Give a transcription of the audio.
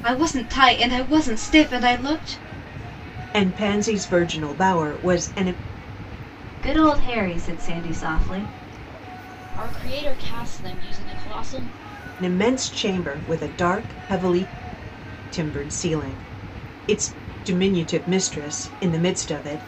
I wasn't tight, and I wasn't stiff, and I looked... And Pansy's virginal bower was an... Good old Harry, said Sandy softly. Our creator cast them using a colossal... An immense chamber with a dark, heavily timbered ceiling. Its diminutive mistress, in the midst of it,